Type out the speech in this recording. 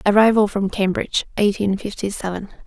Arrival from Cambridge, 1857.